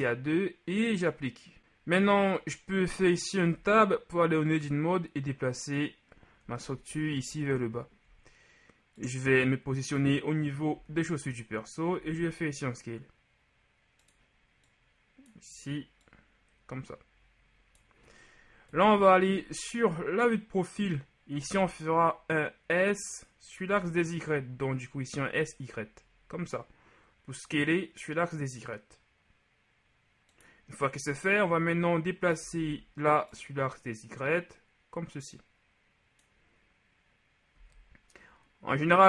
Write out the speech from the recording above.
A2 et j'applique. Maintenant, je peux faire ici une table pour aller au Edit Mode et déplacer ma structure ici vers le bas. Je vais me positionner au niveau des chaussures du perso et je vais faire ici un scale. Ici, comme ça. Là, on va aller sur la vue de profil. Ici, on fera un S sur l'axe des Y. Donc, du coup, ici, un SY. Comme ça. Pour scaler sur l'axe des Y. Une fois que c'est fait, on va maintenant déplacer là sur l'axe des Y. Comme ceci. En général,